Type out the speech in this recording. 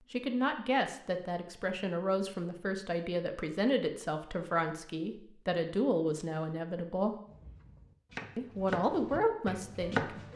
She could not guess that that expression arose from the first idea that presented itself to Vronsky, that a duel was now inevitable. What all the world must think.